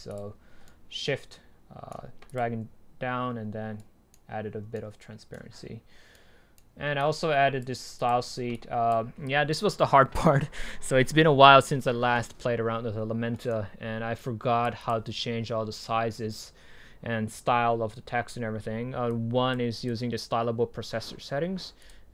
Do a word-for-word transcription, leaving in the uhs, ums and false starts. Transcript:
So shift, uh, dragging down, and then added a bit of transparency. And I also added this style sheet. Uh, yeah, this was the hard part. So it's been a while since I last played around with Elementor, and I forgot how to change all the sizes and style of the text and everything. Uh, one is using the stylable processor settings,